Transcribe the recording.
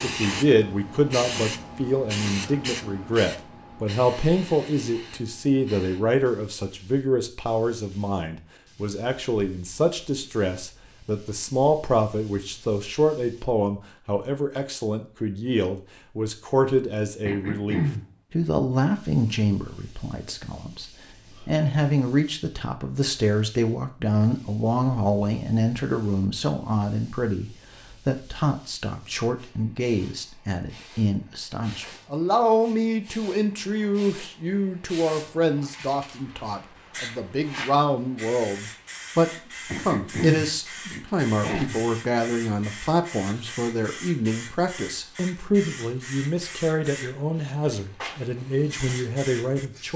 If he did, we could not but feel an indignant regret. But how painful is it to see that a writer of such vigorous powers of mind was actually in such distress that the small profit which so short a poem, however excellent, could yield, was courted as a relief. "To the laughing chamber," replied Scollops. And having reached the top of the stairs, they walked down a long hallway and entered a room so odd and pretty that Tot stopped short and gazed at it in astonishment. "Allow me to introduce you to our friends Dot and Tot of the big round world." "But come, it is time our people were gathering on the platforms for their evening practice." "Imprudently you miscarried at your own hazard, at an age when you had a right of choice.